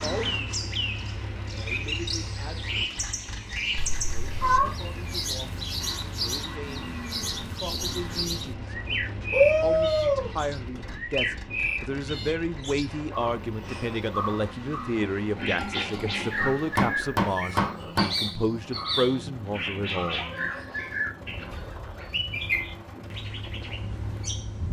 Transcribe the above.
almost entirely desert. There is a very weighty argument depending on the molecular theory of gases against the polar caps of Mars being composed of frozen water at all.